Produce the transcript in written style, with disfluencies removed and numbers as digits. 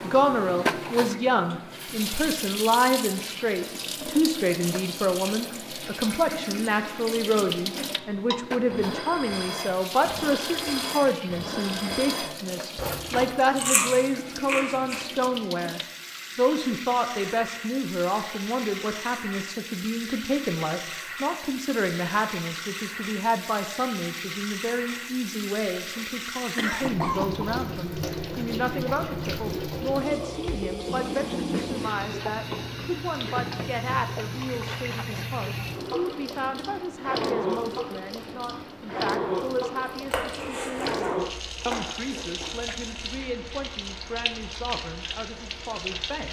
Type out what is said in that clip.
Goneril was young, in person lithe and straight, too straight indeed for a woman, a complexion naturally rosy, and which would have been charmingly so, but for a certain hardness and bakedness, like that of the glazed colors on stoneware. Those who thought they best knew her often wondered what happiness such a being could take in life, not considering the happiness which is to be had by some natures in the very easy way of simply causing pain to those around them. He knew nothing about the cripple, nor had seen him, but ventured to surmise that, could one but get at the real state of his heart, he would be found about as happy as most men, if not, in fact, full as happy as the creature. Some Croesus lent him 23 brand new sovereigns out of his father's bank.